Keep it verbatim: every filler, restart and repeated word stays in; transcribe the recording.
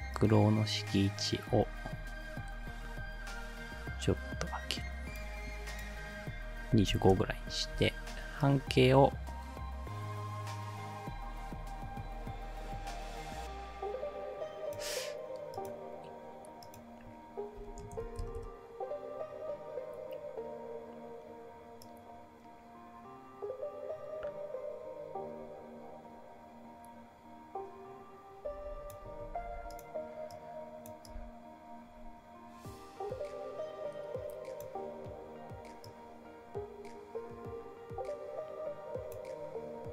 黒の敷地をちょっと開ける。にじゅうごぐらいにして、半径を